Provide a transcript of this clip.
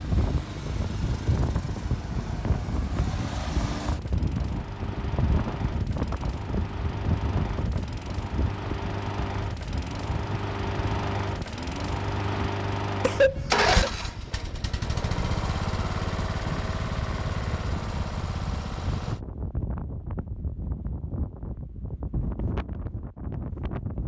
(no speech)